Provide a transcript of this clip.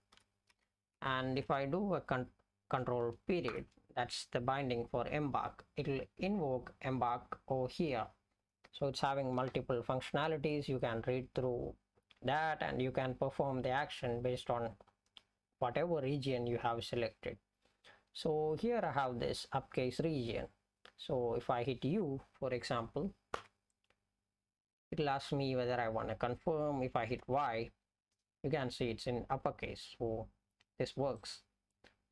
and if I do a control period, that's the binding for embark, it will invoke embark over here. So it's having multiple functionalities. You can read through that and you can perform the action based on whatever region you have selected. So here I have this upcase region. So if I hit U, for example, it will ask me whether I want to confirm. If I hit Y, you can see it's in uppercase, so this works.